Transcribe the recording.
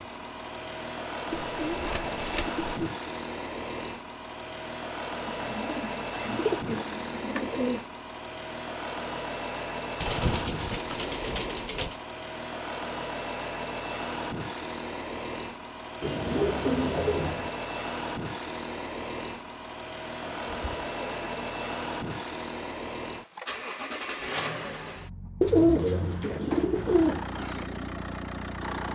(no speech)